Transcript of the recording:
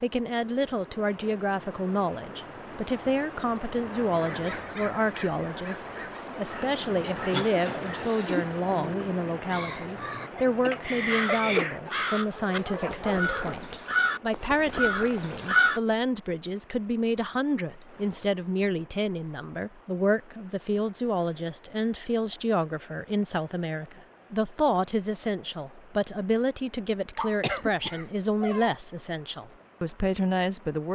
They can add little to our geographical knowledge, but if they are competent zoologists or archaeologists, especially if they live or sojourn long in a locality, their work may be invaluable from the scientific standpoint. By parity of reasoning, the land bridges could be made 100 instead of merely 10 in number, the work of the field zoologist and field geographer in South America. The thought is essential, but ability to give it clear expression is only less essential. Was patronized by the